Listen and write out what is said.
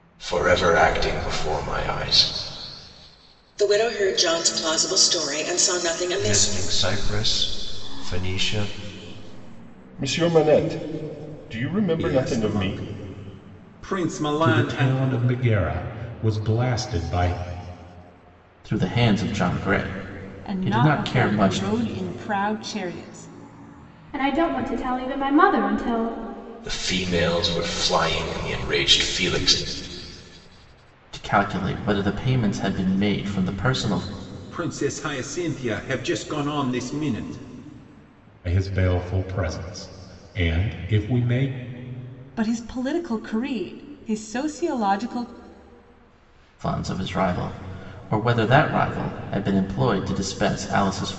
forever acting before my eyes. The widow heard John's plausible story and saw nothing amiss. Visiting Cyprus, Phoenicia. Monsieur Manette, do you remember nothing of me? Prince Milan the town of Megara was blasted through the hands of John Grey. And he did not care much. Rode in proud chariots. And I don't want to tell even my mother until... The females were flying in the enraged Felix to calculate whether the payments had been made from the personal... Princess Hyacinthia have just gone on this minute. His baleful presence. And if we may... But his political creed, his sociological... funds of his rival, or whether that rival had been employed to dispense Alice's